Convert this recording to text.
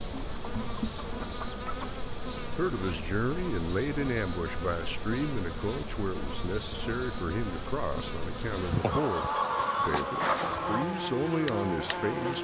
heard of his journey and laid in ambush by a stream in a gulch where it was necessary for him to cross on account of the horde. Favorite breathes only on his famous